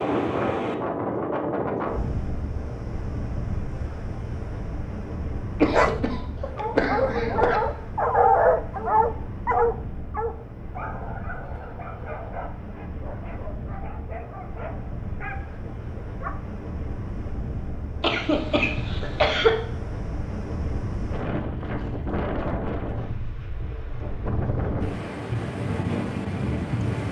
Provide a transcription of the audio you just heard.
(no speech)